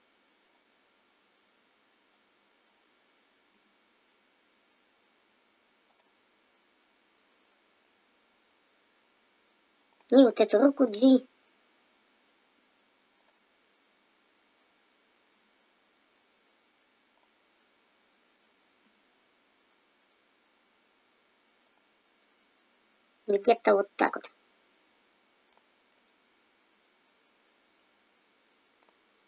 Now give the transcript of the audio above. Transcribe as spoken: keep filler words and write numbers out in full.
Io t'ai trop coup de vie. Где-то вот так вот.